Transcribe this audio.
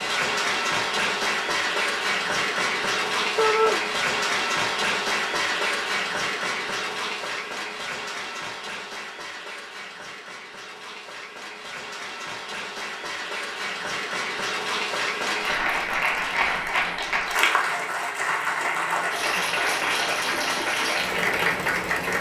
(no speech)